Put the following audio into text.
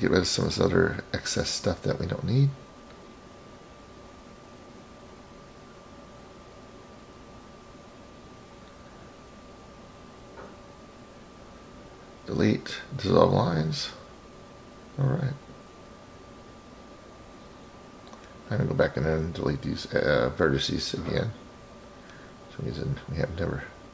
Get rid of some of this other excess stuff that we don't need. Delete, dissolve lines. Alright. I'm going to go back and then delete these vertices again. For some reason we have never